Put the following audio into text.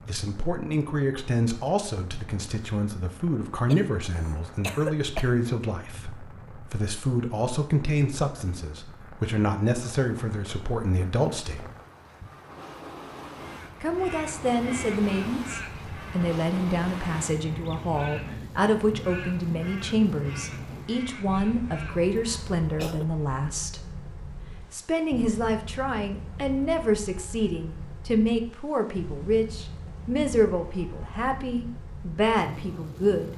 This important inquiry extends also to the constituents of the food of carnivorous animals in the earliest periods of life, for this food also contains substances which are not necessary for their support in the adult state. "Come with us then," said the maidens, and they led him down a passage into a hall, out of which opened many chambers, each one of greater splendor than the last. Spending his life trying, and never succeeding, to make poor people rich, miserable people happy, bad people good,